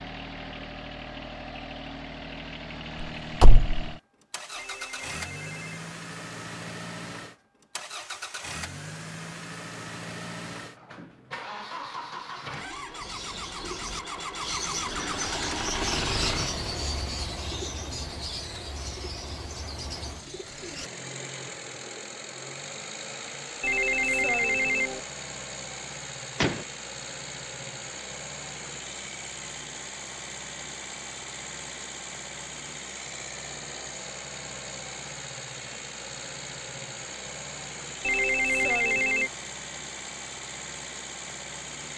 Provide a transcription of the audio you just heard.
(no speech)